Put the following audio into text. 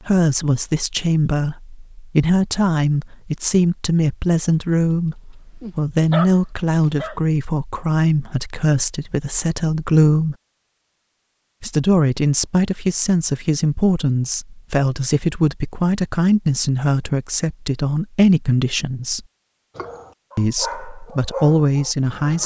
Hers was this chamber. In her time it seemed to me a pleasant room, for then no cloud of grief or crime had cursed it with a settled gloom. Mr. Dorrit, in spite of his sense of his importance, felt as if it would be quite a kindness in her to accept it on any conditions, but always in a high